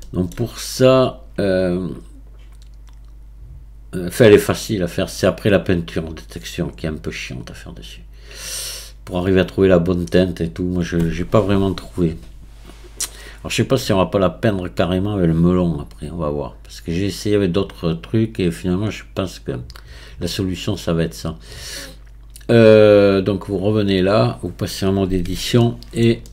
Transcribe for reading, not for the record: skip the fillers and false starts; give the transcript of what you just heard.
Donc pour ça, elle est facile à faire, c'est après la peinture de texture qui est un peu chiante à faire dessus. Pour arriver à trouver la bonne teinte et tout, moi je n'ai pas vraiment trouvé. Alors je sais pas si on va pas la peindre carrément avec le melon après, on va voir. Parce que j'ai essayé avec d'autres trucs et finalement je pense que la solution ça va être ça. Donc vous revenez là, vous passez en mode édition et